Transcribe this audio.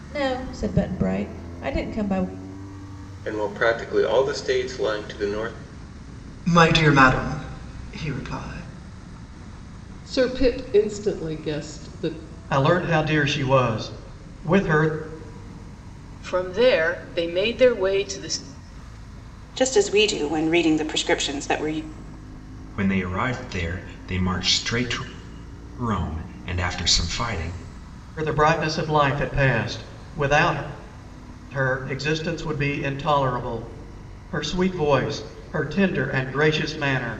No, said Button-Bright. I didn't come by... And while practically all the states lying to the north... My dear madam, he replied. Sir Pitt instantly guessed that... I learned how dear she was. With her... From there, they made their way to the... Just as we do when reading the prescriptions that were... When they arrived there, they marched straight to Rome, and after some fighting... Where the brightness of life had passed. Without her, existence would be intolerable. Her sweet voice, her tender and gracious manner,